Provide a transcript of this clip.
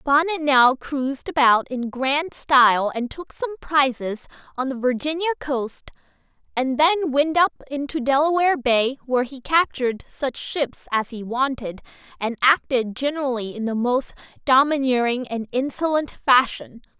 Bonnet now cruised about in grand style and took some prizes on the Virginia coast, and then went up into Delaware Bay, where he captured such ships as he wanted, and acted generally in the most domineering and insolent fashion.